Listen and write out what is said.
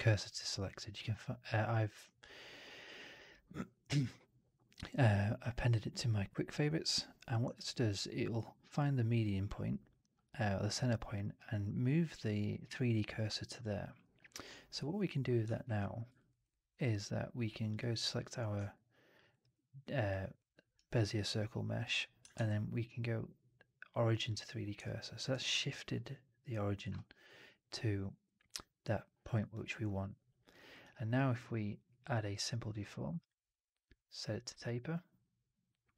cursor to selected. You can. I've appended it to my quick favorites, and what this does, it will find the median point, the center point, and move the 3D cursor to there. So what we can do with that now is that we can go select our Bezier circle mesh, and then we can go origin to 3D cursor. So that's shifted the origin to that point which we want. And now if we add a simple deform, set it to taper,